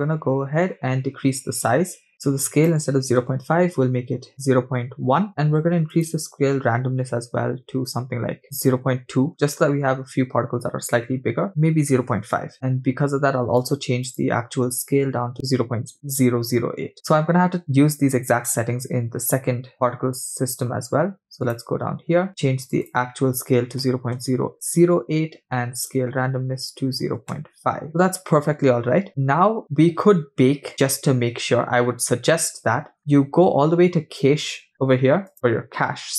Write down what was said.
I'm going to go ahead and decrease the size. So the scale, instead of 0.5, we'll make it 0.1, and we're going to increase the scale randomness as well to something like 0.2, just so that we have a few particles that are slightly bigger, maybe 0.5. And because of that, I'll also change the actual scale down to 0.008. So I'm going to have to use these exact settings in the second particle system as well. So let's go down here, change the actual scale to 0.008 and scale randomness to 0.5. So that's perfectly all right. Now we could bake just to make sure. I would suggest that you go all the way to cache over here, or your cache